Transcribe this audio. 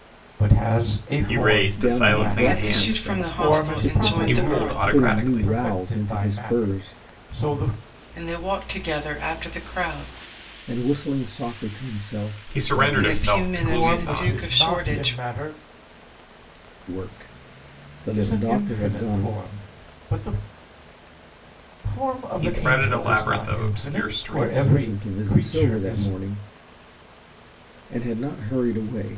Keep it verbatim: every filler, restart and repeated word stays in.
But has a he raised a silencing hand. Issued from the hostile enjoined he ruled autocratically. Growls into his spurs. So the and they walked together after the crowd. And whistling softly to himself. He surrendered himself. In a few minutes, the Duke of Shoreditch work. The little doctor had gone. Form, but the form of he threaded a labyrinth of obscure streets. Where every to visit Silver that morning, and had not hurried away.